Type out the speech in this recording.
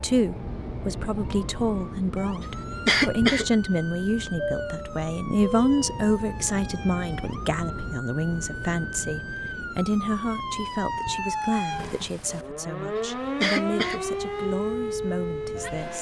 2 was probably tall and broad, for English gentlemen were usually built that way, and Yvonne's overexcited mind went galloping on the wings of fancy, and in her heart she felt that she was glad that she had suffered so much, and then lived through such a glorious moment as this.